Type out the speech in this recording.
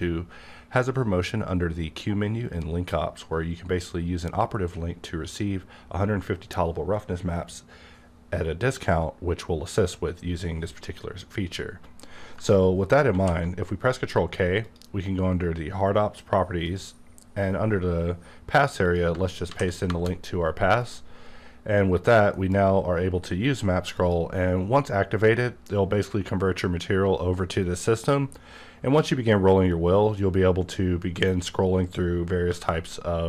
who has a promotion under the Q menu in Link Ops where you can basically use an operative link to receive 150 tolerable roughness maps at a discount, which will assist with using this particular feature. So with that in mind, if we press Ctrl K, we can go under the Hard Ops properties, and under the pass area, let's just paste in the link to our pass. And with that, we now are able to use Map Scroll, and once activated, it'll basically convert your material over to the system. And once you begin rolling your wheel, you'll be able to begin scrolling through various types of